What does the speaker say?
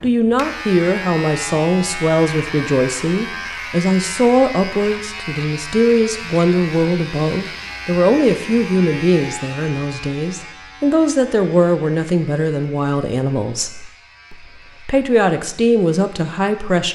Do you not hear how my song swells with rejoicing as I soar upwards to the mysterious wonder world above? There were only a few human beings there in those days, and those that there were nothing better than wild animals. Patriotic steam was up to high pressure.